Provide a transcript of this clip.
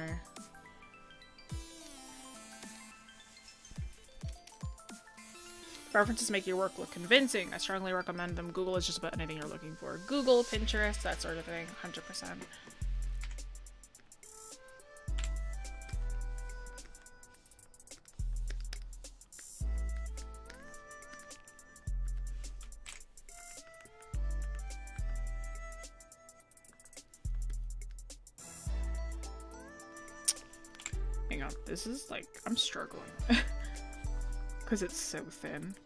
References make your work look convincing. I strongly recommend them. Google is just about anything you're looking for. Google, Pinterest, that sort of thing. 100%. Hang on. This is like, I'm struggling. Because it's so thin.